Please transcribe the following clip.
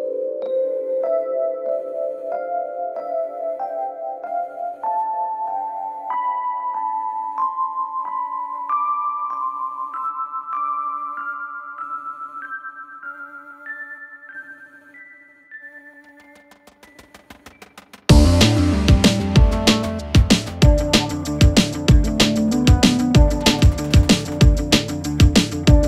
(no speech)